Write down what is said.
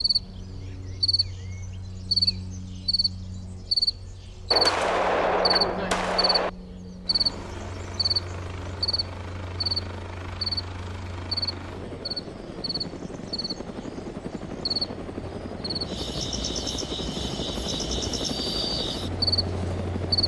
(no speech)